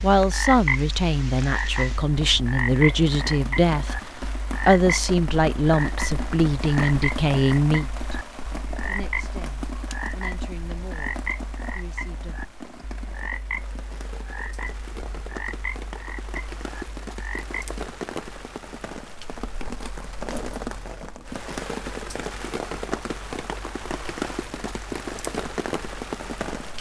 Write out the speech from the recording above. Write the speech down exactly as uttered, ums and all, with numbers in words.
While some retain their natural condition in the rigidity of death, others seemed like lumps of bleeding and decaying meat. The next day, on entering the morgue, he received a...